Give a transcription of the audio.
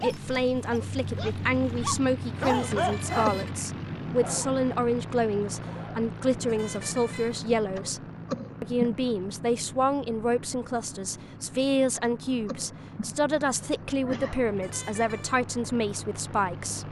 It flamed and flickered with angry, smoky crimsons and scarlets, with sullen orange glowings and glitterings of sulphurous yellows. Magian beams, they swung in ropes and clusters, spheres and cubes, studded as thickly with the pyramids as ever Titan's mace with spikes.